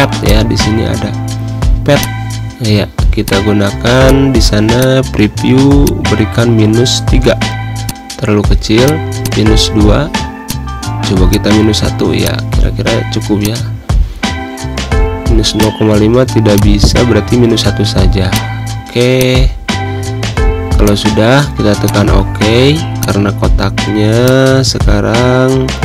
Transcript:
pet ya. Di sini ada pet ya, kita gunakan di sana preview, berikan -3, terlalu kecil, -2, coba kita -1 ya, kira-kira cukup ya. -0,5 tidak bisa, berarti -1 saja. Oke, kalau sudah kita tekan OK karena kotaknya sekarang